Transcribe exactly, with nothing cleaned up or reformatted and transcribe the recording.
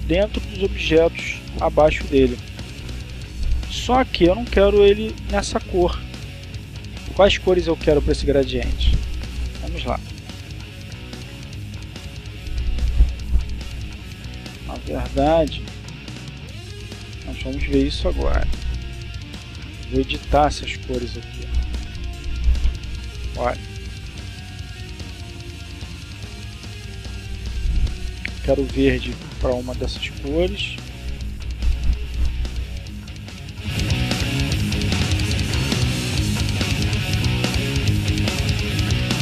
dentro dos objetos abaixo dele. Só que eu não quero ele nessa cor. Quais cores eu quero para esse gradiente? Vamos lá. Na verdade, nós vamos ver isso agora. Vou editar essas cores aqui. Olha. Quero verde para uma dessas cores.